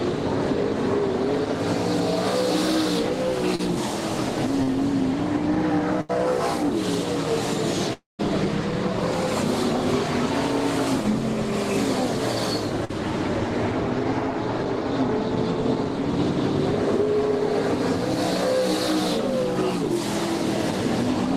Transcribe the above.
(no speech)